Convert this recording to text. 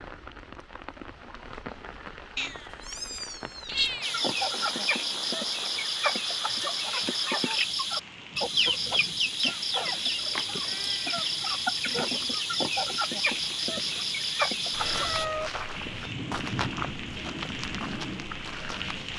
(no speech)